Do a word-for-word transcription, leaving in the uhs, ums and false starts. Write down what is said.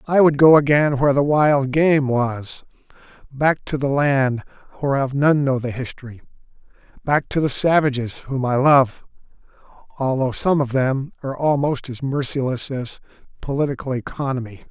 I would go again where the wild game was, back to the land whereof none know the history, back to the savages whom I love, although some of them are almost as merciless as political economy.